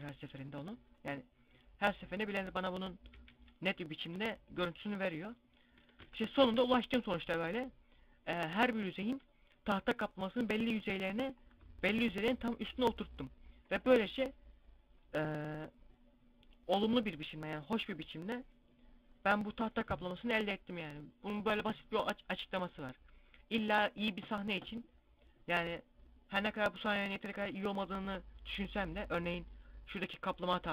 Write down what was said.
her seferinde onu. Yani her seferinde birileri bana bunun net bir biçimde görüntüsünü veriyor. İşte sonunda ulaştığım sonuçta böyle. Her bir yüzeyin tahta kaplamasının belli yüzeylerin tam üstüne oturttum. Ve böylece olumlu bir biçimde, yani hoş bir biçimde ben bu tahta kaplamasını elde ettim yani. Bunun böyle basit bir açıklaması var. İlla iyi bir sahne için, yani her ne kadar bu sahnenin yeteri kadar iyi olmadığını düşünsem de, örneğin şuradaki kaplama